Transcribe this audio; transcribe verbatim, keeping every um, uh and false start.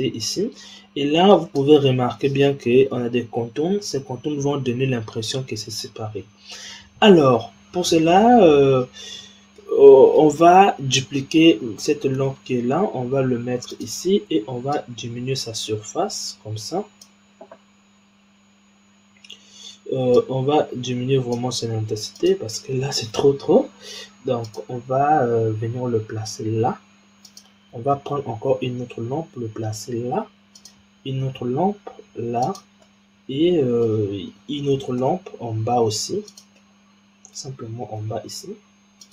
ici. Et là, vous pouvez remarquer bien qu'on a des contours. Ces contours vont donner l'impression que c'est séparé. Alors, pour cela, euh, on va dupliquer cette lampe qui est là. On va le mettre ici et on va diminuer sa surface comme ça. Euh, on va diminuer vraiment son intensité parce que là, c'est trop trop. Donc, on va euh, venir le placer là. On va prendre encore une autre lampe, le placer là. Une autre lampe là. Et euh, une autre lampe en bas aussi. Simplement en bas ici.